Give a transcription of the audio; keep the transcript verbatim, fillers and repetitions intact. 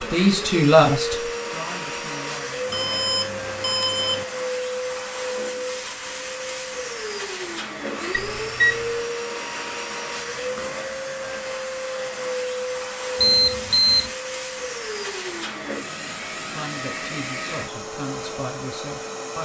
These two last. Trying to get cheesy shots of planets by this off.